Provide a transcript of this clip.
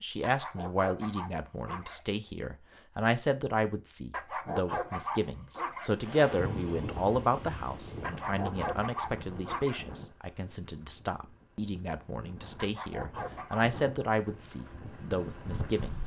She asked me while eating that morning to stay here, and I said that I would see, though with misgivings. So together we went all about the house, and finding it unexpectedly spacious, I consented to stop. Eating that morning to stay here, and I said that I would see, though with misgivings.